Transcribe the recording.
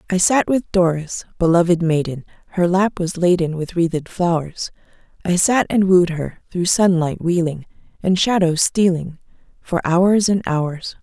I sat with Doris, beloved maiden, her lap was laden with wreathed flowers. I sat and wooed her, through sunlight wheeling, and shadows stealing, for hours and hours.